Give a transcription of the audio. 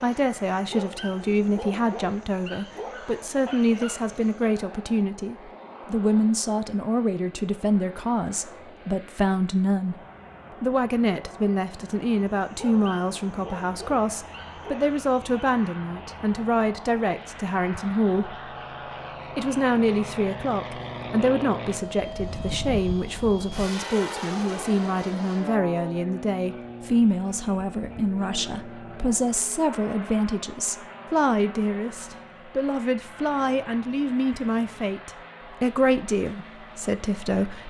I dare say I should have told you even if he had jumped over, but certainly this has been a great opportunity. The women sought an orator to defend their cause, but found none. The wagonette has been left at an inn about 2 miles from Copperhouse Cross, but they resolved to abandon that and to ride direct to Harrington Hall. It was now nearly 3 o'clock, and they would not be subjected to the shame which falls upon sportsmen who are seen riding home very early in the day. Females, however, in Russia, possess several advantages. Fly, dearest, beloved, fly, and leave me to my fate. A great deal, said Tifto,